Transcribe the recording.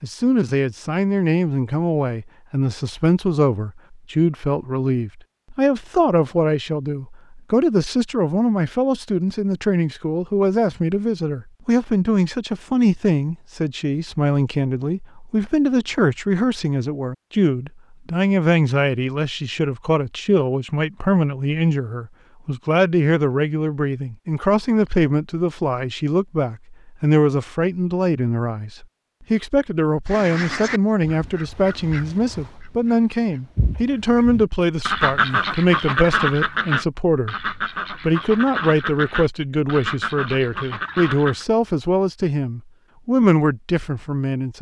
As soon as they had signed their names and come away, and the suspense was over, Jude felt relieved. "I have thought of what I shall do. Go to the sister of one of my fellow students in the training school who has asked me to visit her. We have been doing such a funny thing," said she, smiling candidly. "We've been to the church, rehearsing, as it were." Jude, dying of anxiety lest she should have caught a chill which might permanently injure her, was glad to hear the regular breathing. In crossing the pavement to the fly, she looked back, and there was a frightened light in her eyes. He expected a reply on the second morning after dispatching his missive, but none came. He determined to play the Spartan, to make the best of it and support her. But he could not write the requested good wishes for a day or two, to herself as well as to him. Women were different from men in